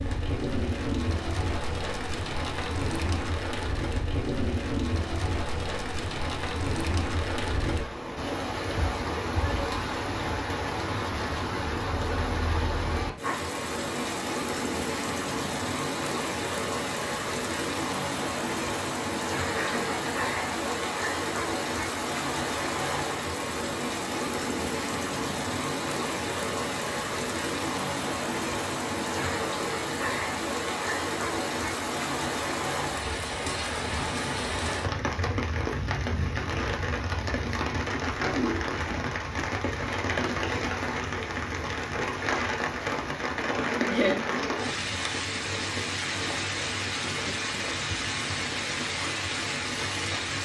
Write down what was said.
(no speech)